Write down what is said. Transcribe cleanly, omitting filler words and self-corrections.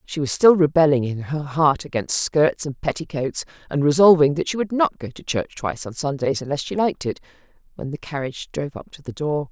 She was still rebelling in her heart against skirts and petticoats, and resolving that she would not go to church twice on Sundays unless she liked it, when the carriage drove up to the door.